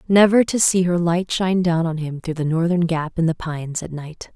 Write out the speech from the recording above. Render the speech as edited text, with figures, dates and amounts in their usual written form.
never to see her light shine down on him through the northern gap in the pines at night.